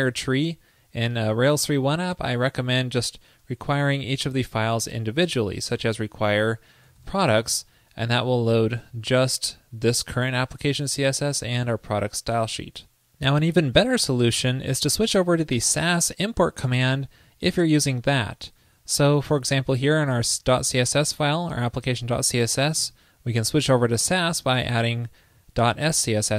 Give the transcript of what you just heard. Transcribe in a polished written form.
tree. In Rails 3.1 app, I recommend just requiring each of the files individually, such as require products, and that will load just this current application CSS and our product style sheet. Now, an even better solution is to switch over to the Sass import command if you're using that. So, for example, here in our .css file, our application.css, we can switch over to Sass by adding .scss